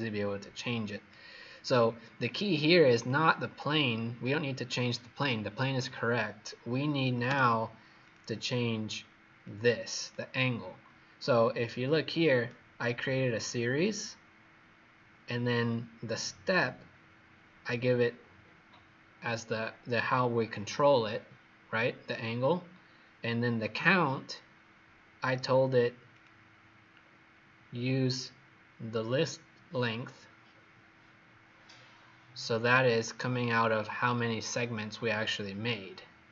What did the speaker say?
to be able to change it. So the key here is not the plane. We don't need to change the plane. The plane is correct. We need now to change this, the angle. So if you look here, I created a series, and then the step, I give it as the how we control it, right? The angle. And then the count, I told it use the list length. So that is coming out of how many segments we actually made.